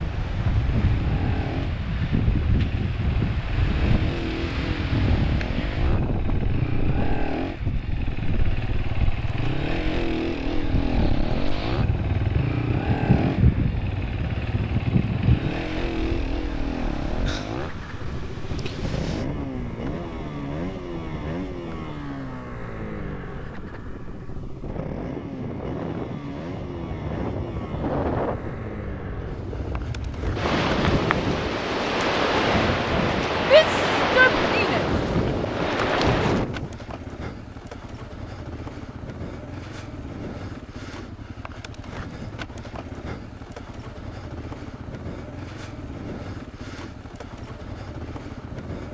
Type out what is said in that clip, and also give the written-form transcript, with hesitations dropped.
(no speech)